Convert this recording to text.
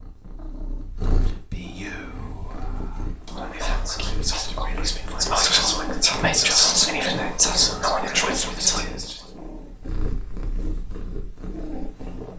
Anything that doesn't, I want to try something.